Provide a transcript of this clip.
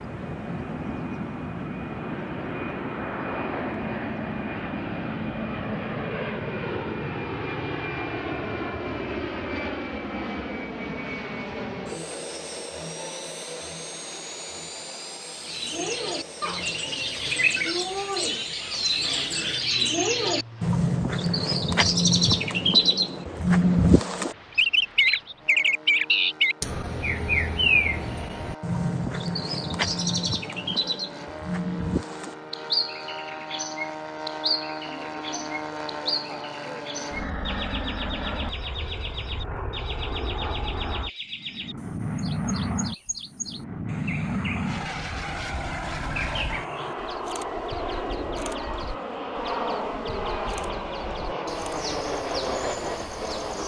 (no speech)